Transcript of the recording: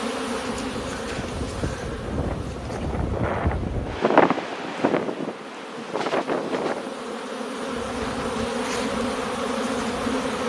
(no speech)